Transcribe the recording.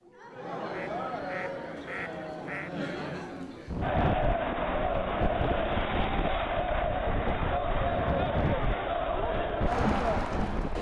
(no speech)